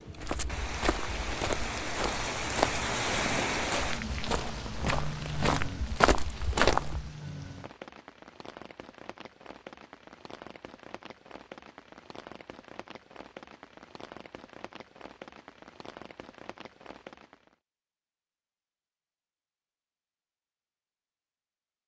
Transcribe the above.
(no speech)